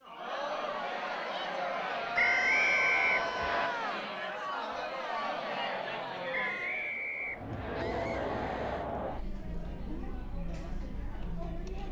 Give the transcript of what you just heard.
(no speech)